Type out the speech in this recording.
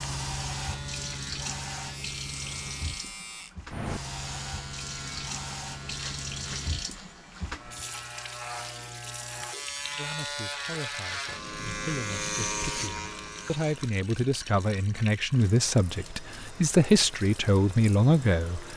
Planetary Firefighter in Pillar What I have been able to discover in connection with this subject is the history told me long ago